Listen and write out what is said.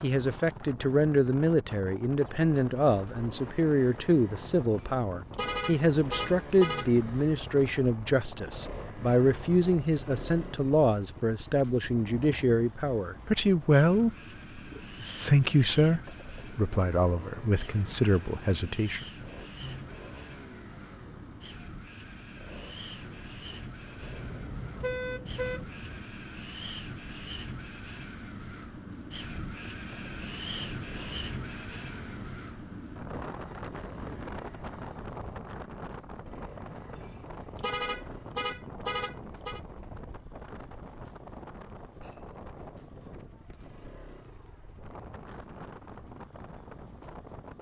he has effected to render the military independent of and superior to the civil power. He has obstructed the administration of justice by refusing his assent to laws for establishing judiciary power. "Pretty well, thank you, sir," replied Oliver, with considerable hesitation.